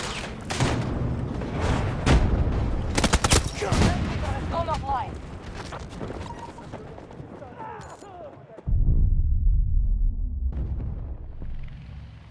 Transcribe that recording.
(no speech)